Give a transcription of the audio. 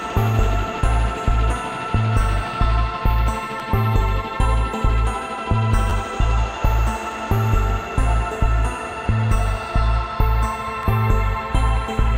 (no speech)